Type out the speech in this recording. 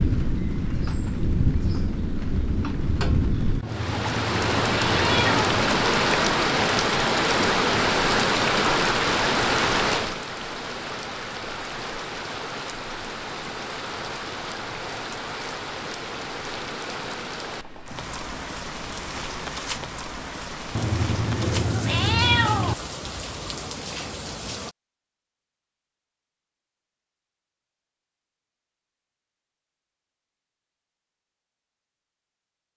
(no speech)